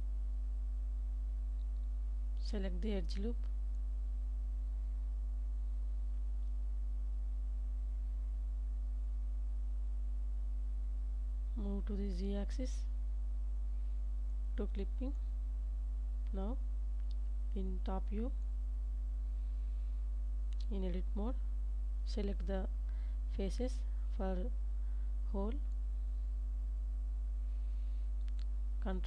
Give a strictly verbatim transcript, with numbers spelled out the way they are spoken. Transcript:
select the edge loop, move to the Z axis to clipping. Now in top view, in edit mode, select the faces for hole, control